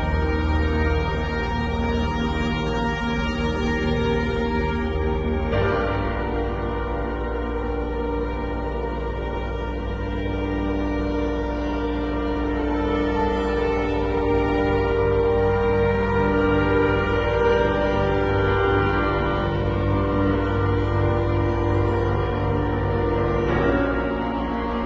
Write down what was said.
(no speech)